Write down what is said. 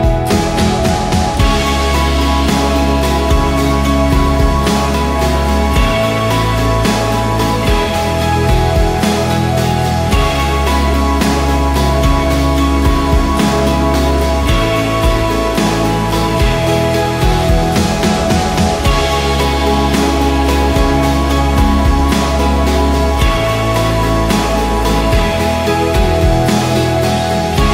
(no speech)